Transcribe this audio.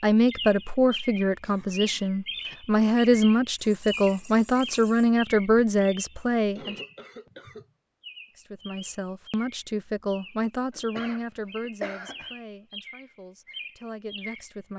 I make but a poor figure at composition. My head is much too fickle. My thoughts are running after birds' eggs, play, and mixed with myself. Much too fickle. My thoughts are running after birds' eggs, play, and trifles, till I get vexed with myself.